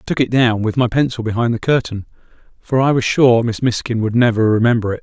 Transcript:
took it down with my pencil behind the curtain, for I was sure Miss Miskin would never remember it.